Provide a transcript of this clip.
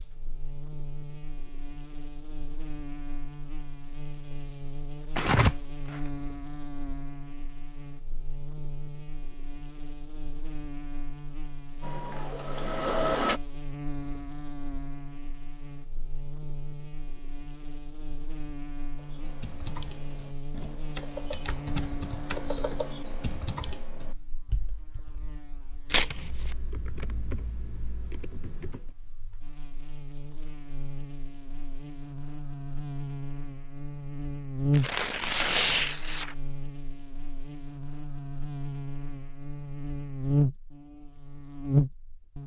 (no speech)